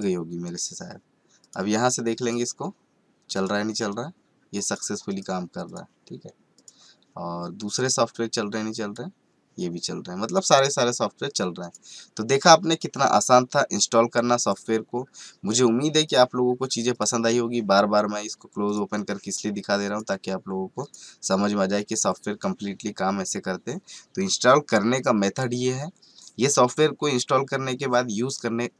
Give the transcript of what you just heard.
गई होगी मेरे से शायद। अब यहाँ से देख लेंगे इसको चल रहा है नहीं चल रहा है, ये सक्सेसफुली काम कर रहा है, ठीक है। और दूसरे सॉफ्टवेयर चल रहे हैं नहीं चल रहे हैं, ये भी चल रहे हैं, मतलब सारे सॉफ्टवेयर चल रहे हैं। तो देखा आपने कितना आसान था इंस्टॉल करना सॉफ्टवेयर को। मुझे उम्मीद है कि आप लोगों को चीज़ें पसंद आई होगी। बार बार मैं इसको क्लोज ओपन करके इसलिए दिखा दे रहा हूँ ताकि आप लोगों को समझ में आ जाए कि सॉफ्टवेयर कम्प्लीटली काम ऐसे करते हैं। तो इंस्टॉल करने का मेथड ये है। ये सॉफ्टवेयर को इंस्टॉल करने के बाद यूज़ करने